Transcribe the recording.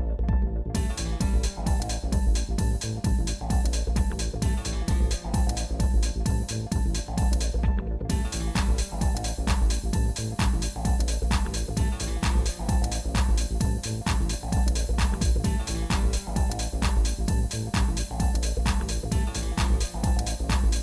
(no speech)